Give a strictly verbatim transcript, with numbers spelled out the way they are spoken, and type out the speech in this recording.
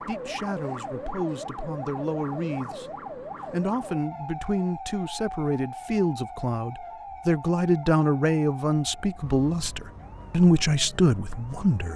Deep shadows reposed upon their lower wreaths, and often between two separated fields of cloud there glided down a ray of unspeakable luster, in which I stood with wonder